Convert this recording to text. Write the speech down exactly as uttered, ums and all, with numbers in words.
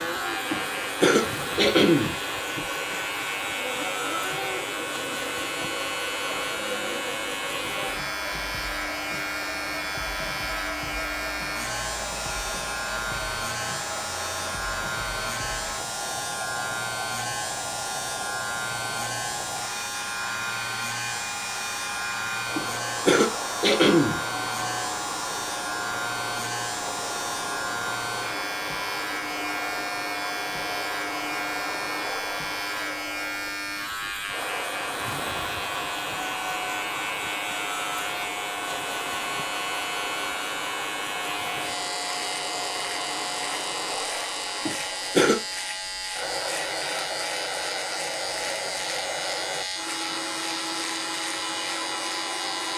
(no speech)